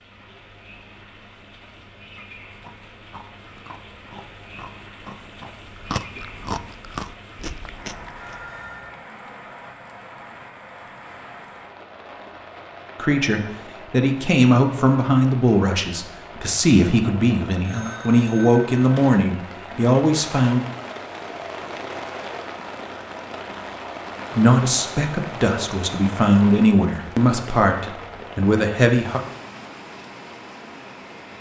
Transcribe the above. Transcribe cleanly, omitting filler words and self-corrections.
Creature that he came out from behind the bulrushes to see if he could be of any help. When he awoke in the morning, he always found not a speck of dust was to be found anywhere. He must part, and with a heavy heart